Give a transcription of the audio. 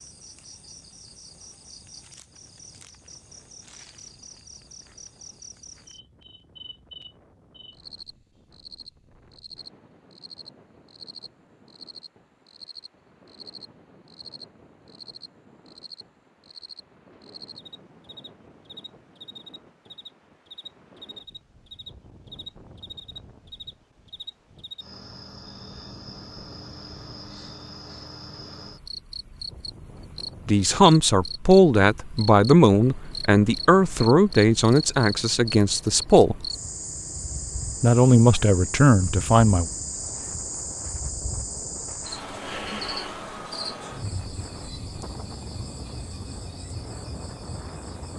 These humps are pulled at by the moon, and the Earth rotates on its axis against this pull. Not only must I return to find my...